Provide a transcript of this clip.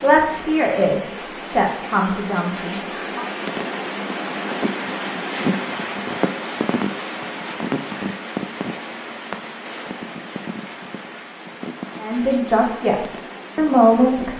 Left here is step Humpty Dumpty. And just yet, the moment